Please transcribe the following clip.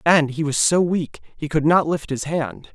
and he was so weak he could not lift his hand.